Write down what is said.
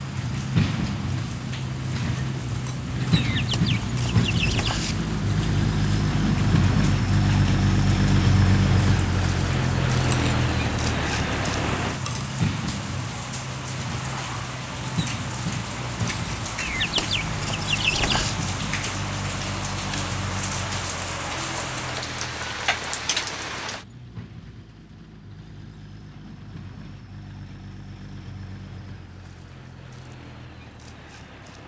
(no speech)